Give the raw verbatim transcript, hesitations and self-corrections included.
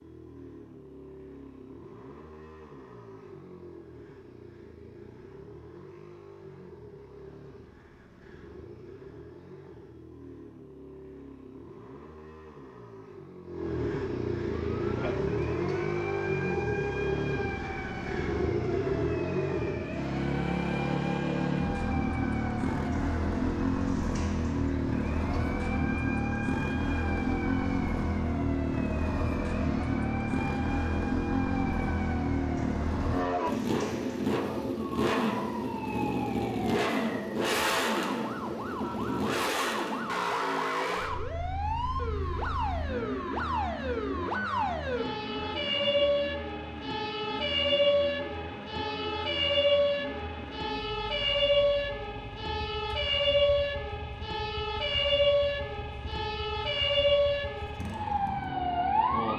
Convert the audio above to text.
(no speech)